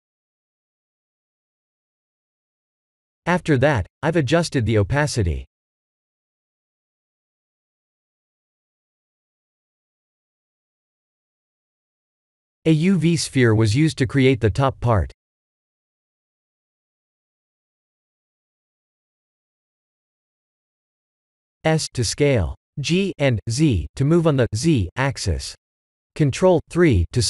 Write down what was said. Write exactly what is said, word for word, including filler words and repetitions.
After that, I've adjusted the opacity. A U V sphere was used to create the top part. S to scale, G and Z to move on the Z axis. Control three to